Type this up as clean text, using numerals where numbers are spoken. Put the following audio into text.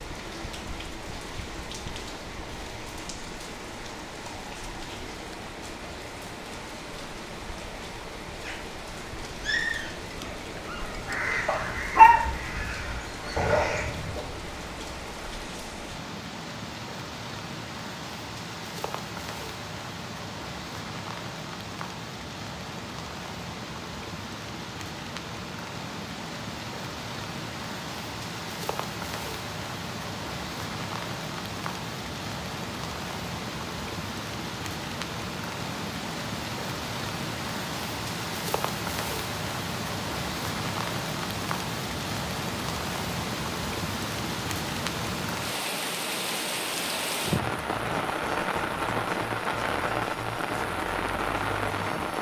(no speech)